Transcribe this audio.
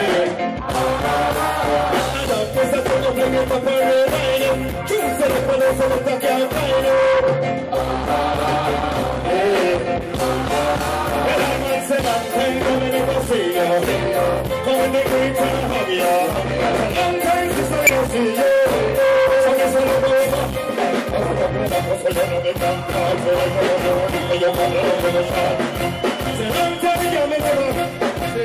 (no speech)